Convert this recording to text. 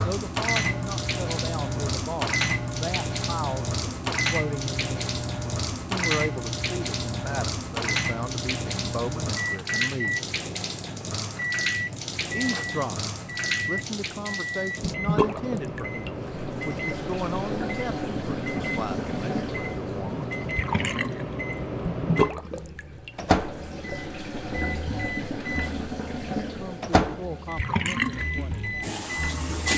Though the fog had not settled down near the barn, vast clouds were floating in the air. We were able to see the combatants. They were found to be Tim Bowman and Griffin Leeds. Eavesdropping. Listen to conversations not intended for him, which was going on in the captain's room, Slidell made it rather warmer. Come to a full comprehension of what had happened.